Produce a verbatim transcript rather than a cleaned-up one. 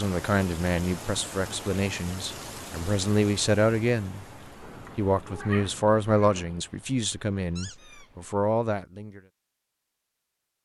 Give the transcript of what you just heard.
I'm the kind of man you press for explanations, and presently we set out again. He walked with me as far as my lodgings, refused to come in, but for all that lingered